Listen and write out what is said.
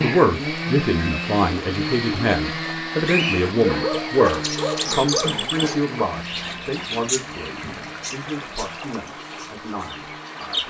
Word written in a fine, educated hand, evidently a woman, were, come from Springfield Lodge, St. Margaret's Wood, Springfield Park, Connecticut, at 9.